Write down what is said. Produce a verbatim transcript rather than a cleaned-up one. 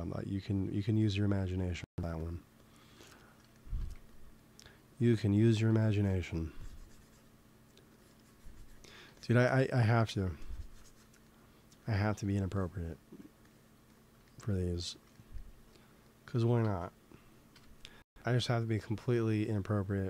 You can you can use your imagination for that one. You can use your imagination. Dude, I, I, I have to. I have to be inappropriate for these. Because why not? I just have to be completely inappropriate